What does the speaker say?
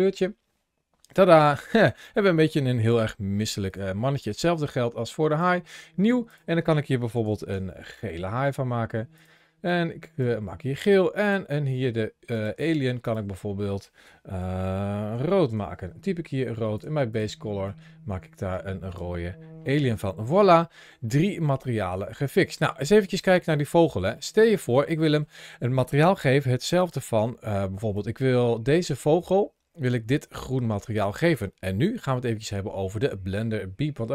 kleurtje. Tada! We hebben een beetje een heel erg misselijk mannetje. Hetzelfde geldt als voor de haai. Nieuw. En dan kan ik hier bijvoorbeeld een gele haai van maken. En ik maak hier geel. En hier de alien kan ik bijvoorbeeld rood maken. Dan typ ik hier rood. In mijn base color maak ik daar een rode alien van. Voilà, 3 materialen gefixt. Nou, eens eventjes kijken naar die vogel. Hè. Stel je voor, ik wil hem een materiaal geven. Hetzelfde van, bijvoorbeeld, ik wil deze vogel, wil ik dit groen materiaal geven. En nu gaan we het eventjes hebben over de Blender Beep. Want